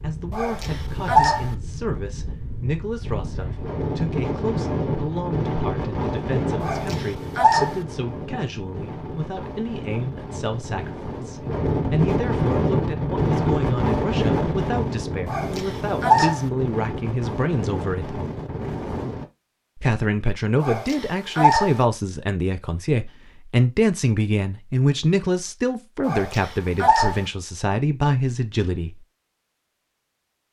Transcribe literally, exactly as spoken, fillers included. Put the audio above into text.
As the war had caught him in service, Nicholas Rostov took a close, prolonged part in the defense of his country, but did so casually, without any aim at self-sacrifice. And he therefore looked at what was going on in Russia without despair, and without dismally racking his brains over it. Catherine Petronova did actually play valses and the Éconcier, and dancing began, in which Nicholas still further captivated the provincial society by his agility.